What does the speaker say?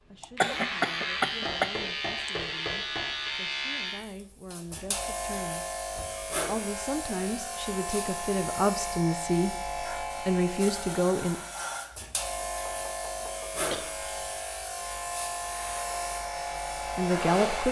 I should know about it. She already investigated me, so she and I were on the best of terms. Although sometimes she would take a fit of obstinacy and refuse to go in. And the gallop quickly